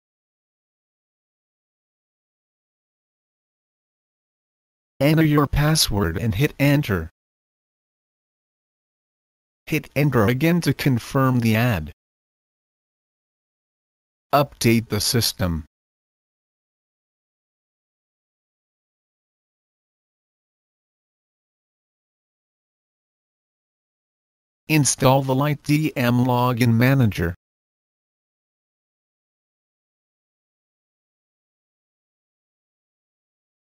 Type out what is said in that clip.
Enter your password and hit enter. Hit enter again to confirm the ad. Update the system. Install the LightDM Login Manager.